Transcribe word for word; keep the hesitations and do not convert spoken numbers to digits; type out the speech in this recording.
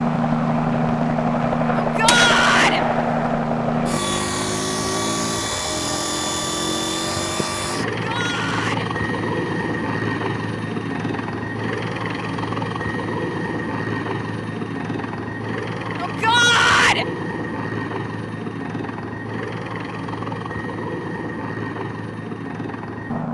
(no speech)